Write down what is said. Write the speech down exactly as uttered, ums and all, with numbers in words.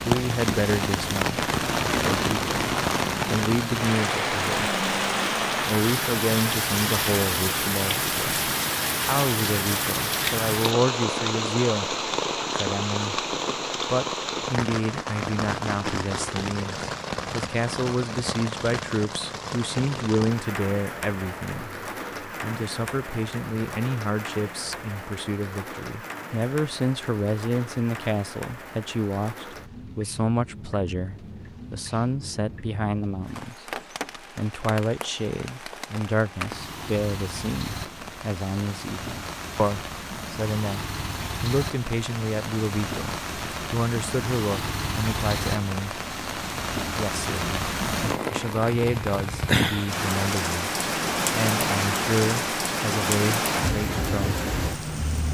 We had better dismount and leave the music, or we forgetting to thank the whole of Wishdom. How is it, Rico? Shall I reward you for your zeal? Said Emily. But, indeed, I do not now possess the means. The castle was besieged by troops who seemed willing to dare everything, and to suffer patiently any hardships in pursuit of victory. Never since her residence in the castle had she watched, with so much pleasure, the sun set behind the mountains, and twilight shade and darkness veil the scene, as on this evening. For, said Annette, he looked impatiently at Ludovico, who understood her look, and replied to Emily, yes, sir, the Chevalier does indeed remember you, and I am sure has a very great throne.